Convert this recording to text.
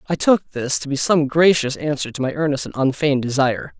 I took this to be some gracious answer to my earnest and unfeigned desire.